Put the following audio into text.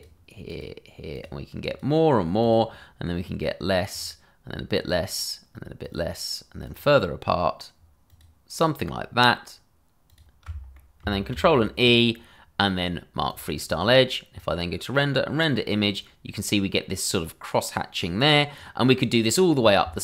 here, and we can get more and more, and then we can get less, and then a bit less, and then a bit less, and then further apart, something like that. And then Control and E, and then mark freestyle edge. If I then go to render and render image, you can see we get this sort of cross hatching there, and we could do this all the way up the